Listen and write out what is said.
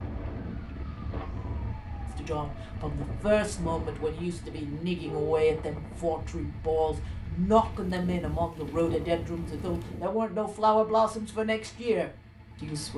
Mr. John, from the first moment when he used to be nigging away at them fortry balls, knocking them in among the rhododendrons as though there weren't no flower blossoms for next year. Do you swear